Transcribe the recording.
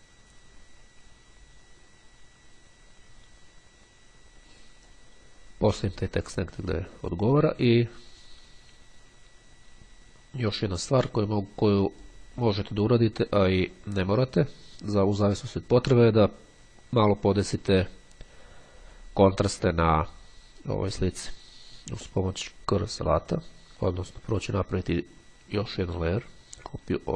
Postavim taj tekst negdje odgovara i još jedna stvar koju možete da uradite, a i ne morate, u zavisnosti od potrebe, je da malo podesite kontraste na ovoj slici uz pomoć curves alata, odnosno prvo ću napraviti još jedan layer, kopiju